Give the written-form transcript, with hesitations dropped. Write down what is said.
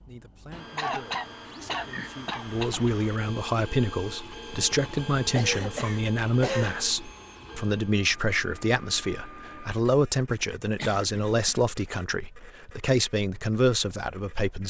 Neither plant nor bird, except for a few condors wheeling around the higher pinnacles, distracted my attention from the inanimate mass, from the diminished pressure of the atmosphere at a lower temperature than it does in a less lofty country, the case being the converse of that of a papered